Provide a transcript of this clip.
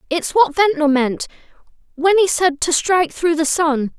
It's what Ventnor meant when he said to strike through the sun.